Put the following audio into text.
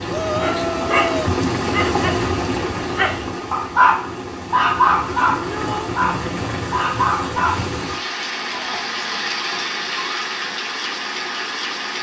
(no speech)